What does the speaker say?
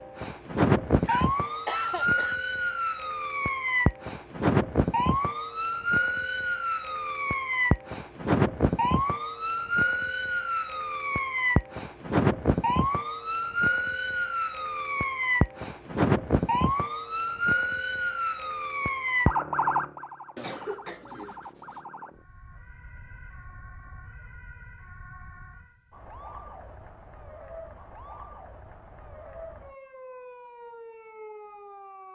(no speech)